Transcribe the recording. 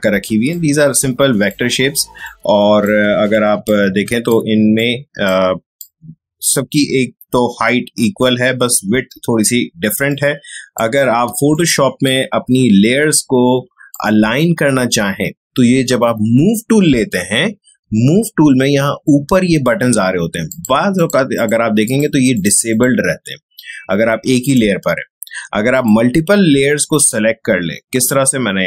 कर रखी हुई है। These are simple vector shapes, और अगर आप देखें तो इनमें सबकी एक तो हाइट इक्वल है, बस विड्थ थोड़ी सी डिफरेंट है। अगर आप फोटोशॉप में अपनी लेयर्स को अलाइन करना चाहें तो ये जब आप मूव टूल लेते हैं, मूव टूल में यहाँ ऊपर ये बटन्स आ रहे होते हैं। बाज़ औक़ात अगर आप देखेंगे तो ये डिसेबल्ड रहते हैं अगर आप एक ही लेयर पर है। अगर आप मल्टीपल लेयर्स को सेलेक्ट कर लें, किस तरह से मैंने